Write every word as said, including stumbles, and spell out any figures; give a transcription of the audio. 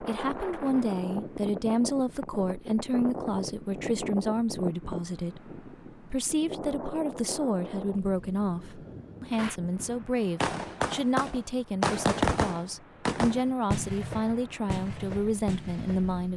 It happened one day that a damsel of the court, entering the closet where Tristram's arms were deposited, perceived that a part of the sword had been broken off. Handsome and so brave should not be taken for such a cause, and generosity finally triumphed over resentment in the mind of